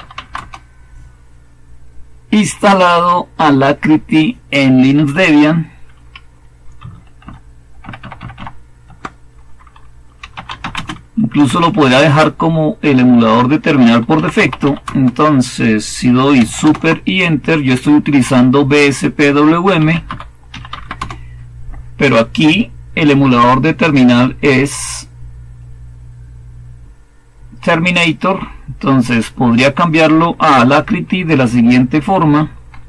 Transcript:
instalado Alacrity en Linux Debian. Incluso lo podría dejar como el emulador de terminal por defecto. Entonces, si doy Super y Enter, yo estoy utilizando BSPWM, pero aquí el emulador de terminal es Terminator. Entonces podría cambiarlo a Alacrity de la siguiente forma.